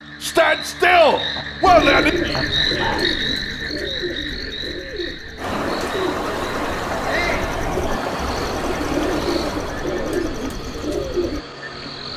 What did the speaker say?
Stand still! Well then...